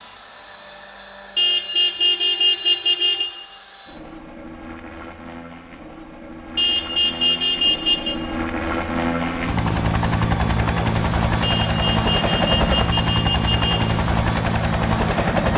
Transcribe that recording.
(no speech)